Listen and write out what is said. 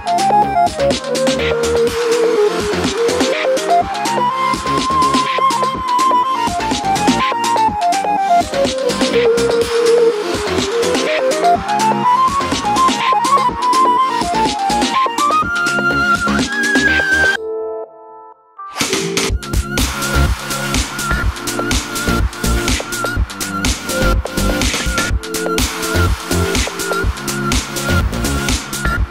(no speech)